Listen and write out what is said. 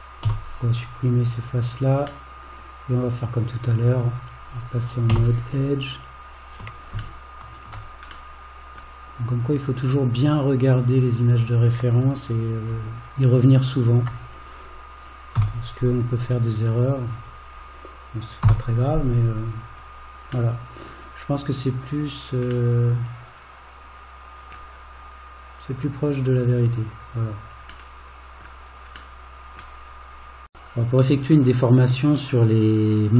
On va supprimer ces faces là et on va faire comme tout à l'heure, on va passer en mode Edge. Donc, comme quoi il faut toujours bien regarder les images de référence et y revenir souvent, parce qu'on peut faire des erreurs. Bon, c'est pas très grave, mais voilà. Je pense que c'est plus proche de la vérité. Voilà. Alors, pour effectuer une déformation sur les